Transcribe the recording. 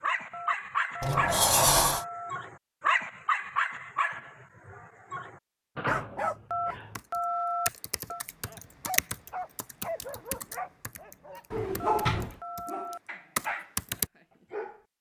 (no speech)